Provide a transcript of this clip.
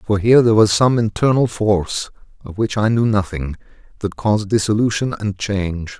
For here there was some internal force, of which I knew nothing, that caused dissolution and change.